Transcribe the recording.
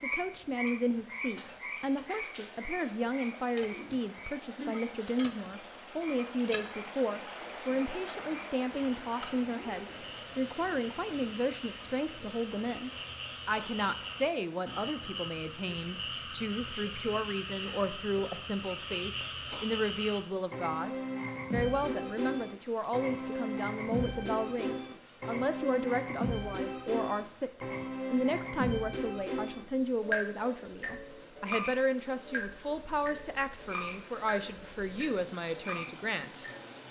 The coachman was in his seat, and the horses, a pair of young and fiery steeds purchased by Mr. Dinsmore only a few days before, were impatiently stamping and tossing their heads, requiring quite an exertion of strength to hold them in. I cannot say what other people may attain to through pure reason or through a simple faith in the revealed will of God. Very well then, remember that you are always to come down the moment the bell rings, unless you are directed otherwise or are sick. And the next time you are so late, I shall send you away without your meal. I had better entrust you with full powers to act for me, for I should prefer you as my attorney to Grant.